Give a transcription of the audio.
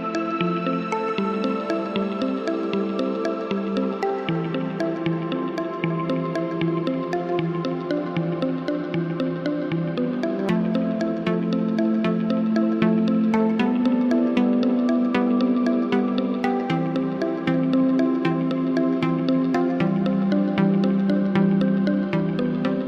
(no speech)